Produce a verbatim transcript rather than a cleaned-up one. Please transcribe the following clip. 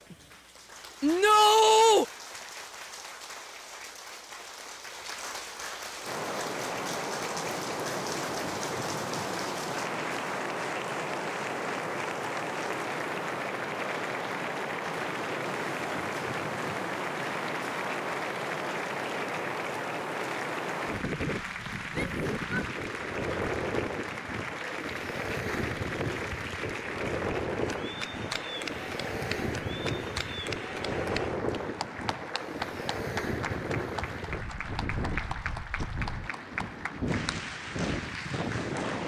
No!